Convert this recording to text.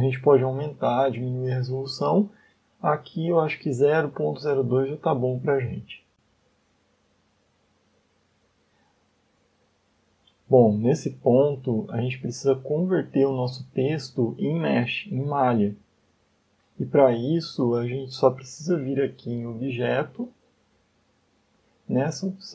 A gente pode aumentar, diminuir a resolução. Aqui eu acho que 0.02 já está bom para a gente. Bom, nesse ponto a gente precisa converter o nosso texto em mesh, em malha. E para isso a gente só precisa vir aqui em objeto, nessa opção.